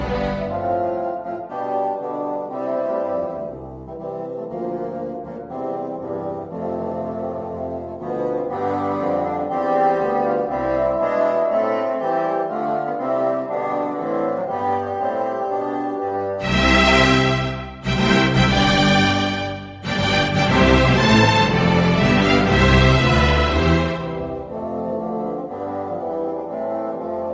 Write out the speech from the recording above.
(no speech)